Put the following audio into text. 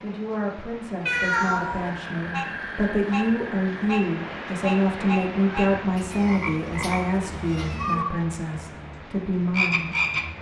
that you are a princess does not abolish me, but that you are you is enough to make me doubt my sanity as I ask you, my princess, to be mine.